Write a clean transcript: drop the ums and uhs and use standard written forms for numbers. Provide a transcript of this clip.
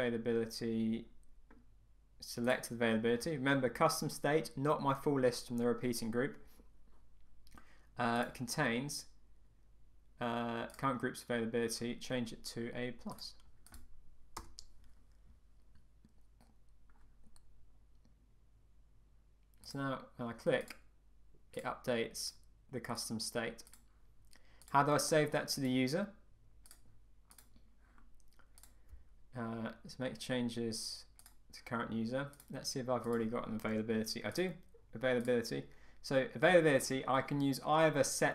availability, selected availability. Remember, custom state, not my full list from the repeating group, contains current group's availability, change it to a plus. So now when I click, it updates the custom state. How do I save that to the user? Let's make changes to current user. Let's see if I've already got an availability. I do, availability. So availability, I can use either set